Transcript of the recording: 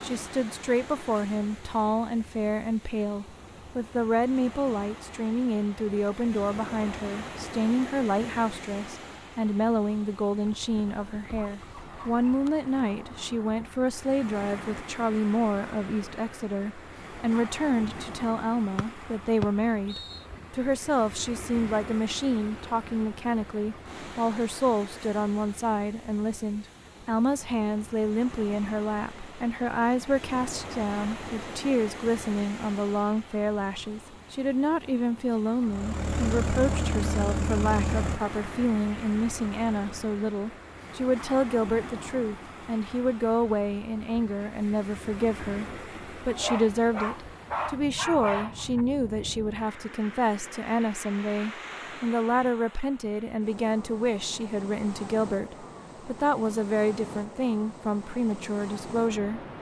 She stood straight before him, tall and fair and pale, with the red maple light streaming in through the open door behind her, staining her light house dress and mellowing the golden sheen of her hair. One moonlit night she went for a sleigh drive with Charlie Moore of East Exeter, and returned to tell Alma that they were married. To herself she seemed like a machine talking mechanically, while her soul stood on one side and listened. Alma's hands lay limply in her lap, and her eyes were cast down, with tears glistening on the long fair lashes. She did not even feel lonely, and reproached herself for lack of proper feeling in missing Anna so little. She would tell Gilbert the truth, and he would go away in anger and never forgive her. But she deserved it. To be sure, she knew that she would have to confess to Anna some day, and the latter repented and began to wish she had written to Gilbert. But that was a very different thing from premature disclosure.